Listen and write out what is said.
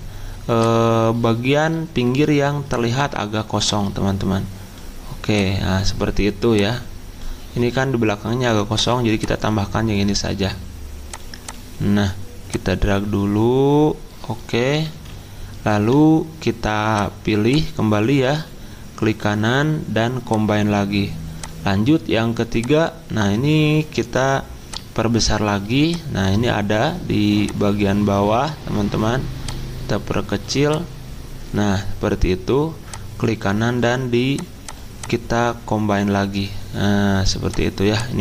bagian pinggir yang terlihat agak kosong, teman-teman. Oke, nah seperti itu ya. Ini kan di belakangnya agak kosong, jadi kita tambahkan yang ini saja. Nah, kita drag dulu. Oke. Lalu kita pilih kembali ya, klik kanan dan combine lagi. Lanjut yang ketiga. Nah, ini kita perbesar lagi. Nah, ini ada di bagian bawah, teman-teman. Kita perkecil. Nah, seperti itu. Klik kanan dan kita combine lagi. Nah, seperti itu ya.